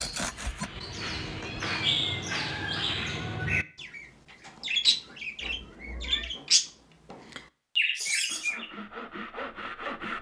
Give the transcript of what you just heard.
(no speech)